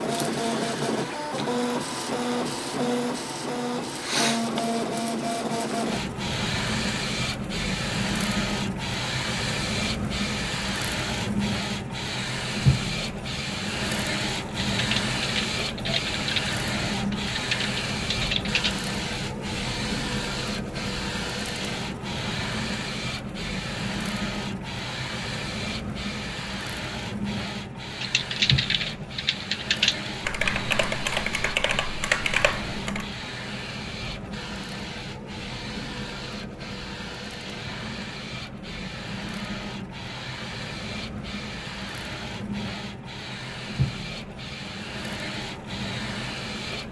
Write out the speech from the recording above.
(no speech)